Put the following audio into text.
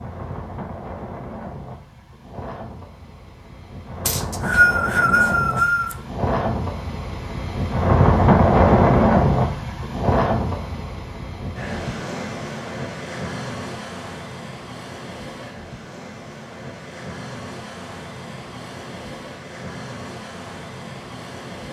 (no speech)